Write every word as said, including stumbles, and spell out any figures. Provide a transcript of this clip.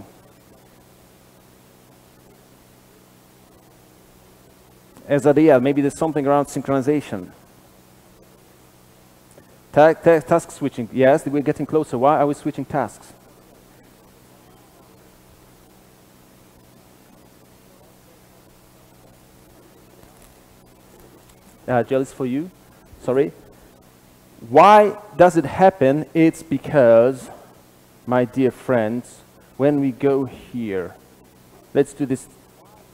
As a yeah, maybe there's something around synchronization. Ta ta task switching, yes, we're getting closer. Why are we switching tasks? Uh, jealous for you, sorry. Why does it happen? It's because, my dear friends, when we go here, let's do this